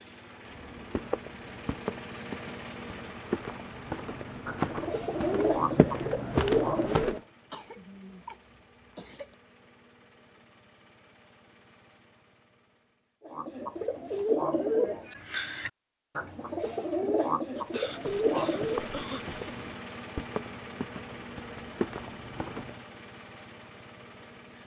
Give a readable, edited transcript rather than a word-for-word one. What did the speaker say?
(no speech)